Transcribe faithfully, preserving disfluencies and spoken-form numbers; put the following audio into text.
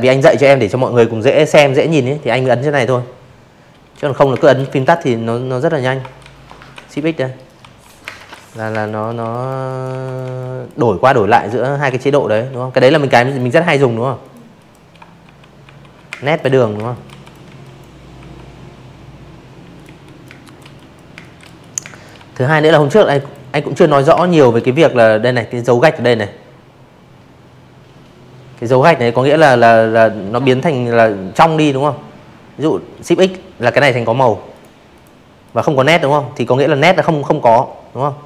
Vì anh dạy cho em để cho mọi người cùng dễ xem, dễ nhìn ấy, thì anh ấn thế này thôi. Chứ còn không là cứ ấn phím tắt thì nó nó rất là nhanh. Shift X đây. Là là nó nó đổi qua đổi lại giữa hai cái chế độ đấy, đúng không? Cái đấy là mình cái mình rất hay dùng, đúng không? Nét với đường, đúng không? Thứ hai nữa là hôm trước anh anh cũng chưa nói rõ nhiều về cái việc là đây này, cái dấu gạch ở đây này. Cái dấu gạch này có nghĩa là là là nó biến thành là trong đi, đúng không? Ví dụ Shift X là cái này thành có màu và không có nét, đúng không? Thì có nghĩa là nét là không không có, đúng không?